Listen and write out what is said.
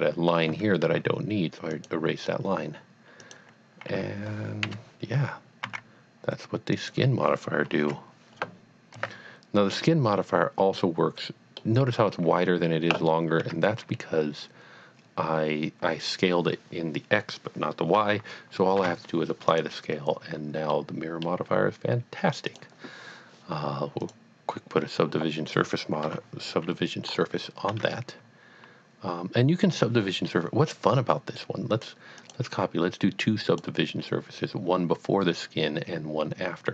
that line here that I don't need, so I erase that line. And yeah, that's what the skin modifier do. Now the skin modifier also works. Notice how it's wider than it is longer, and that's because I scaled it in the X but not the Y, so all I have to do is apply the scale, and now the mirror modifier is fantastic. We'll quick put a subdivision surface on that, and you can subdivision surface. What's fun about this one? Let's copy. Let's do 2 subdivision surfaces, one before the skin and one after.